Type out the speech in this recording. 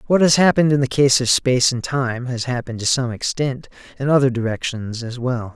What has happened in the case of space and time has happened to some extent in other directions as well.